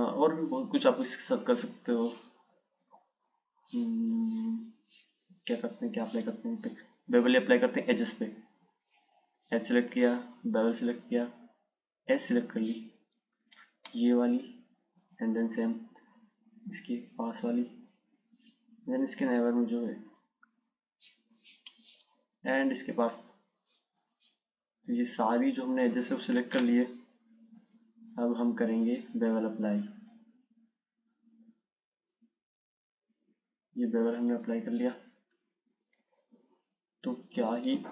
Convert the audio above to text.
और भी बहुत कुछ आप इसके साथ कर सकते हो। क्या करते हैं, क्या अप्लाई करते हैं, बेवल अप्लाई करते हैं एजेस पे। एज सिलेक्ट किया, बेवल सिलेक्ट किया, एज सिलेक्ट कर ली ये वाली, एंड देन सेम इसकी पास वाली, देन इसके नेबर में जो है एंड इसके पास। तो ये सारी जो हमने एजेस है वो सिलेक्ट कर लिए। अब हम करेंगे बेवल अप्लाई। ये बेवल हमने अप्लाई कर लिया। तो क्या ही